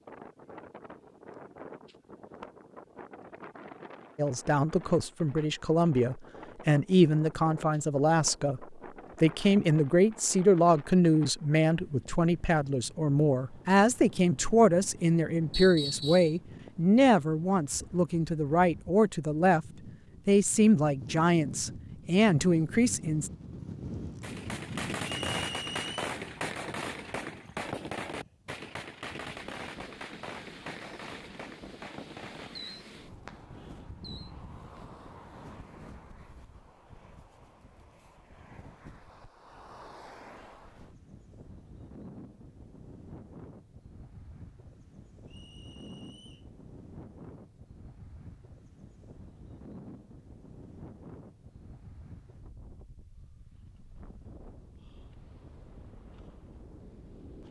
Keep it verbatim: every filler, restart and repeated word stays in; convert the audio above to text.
Sails down the coast from British Columbia and even the confines of Alaska. They came in the great cedar log canoes manned with twenty paddlers or more. As they came toward us in their imperious way, never once looking to the right or to the left, they seemed like giants, and to increase in